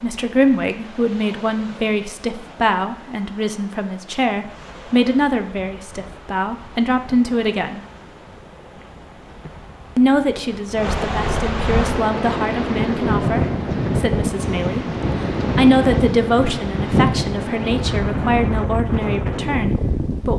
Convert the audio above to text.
Mr. Grimwig, who had made one very stiff bow and risen from his chair, made another very stiff bow and dropped into it again. "I know that she deserves the best and purest love the heart of man can offer," said Mrs. Maylie. "I know that the devotion and affection of her nature required no ordinary return, but